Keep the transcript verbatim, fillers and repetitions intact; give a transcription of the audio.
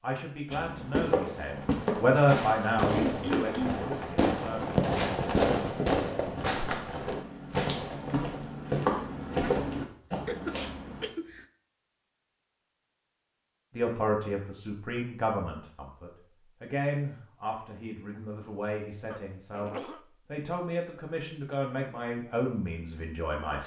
I should be glad to know, he said, whether by now you knew any more of his The authority of the supreme government, Comfort. Again, after he had ridden a little way, he said to himself, they told me at the commission to go and make my own means of enjoying myself.